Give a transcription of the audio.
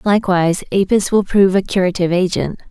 Likewise, Apis will prove a curative agent.